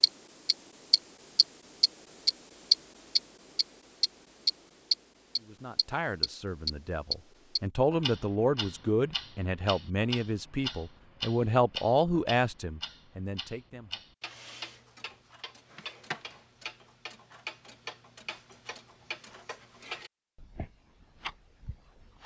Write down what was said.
He was not tired of serving the devil, and told him that the Lord was good and had helped many of his people, and would help all who asked him, and then take them home.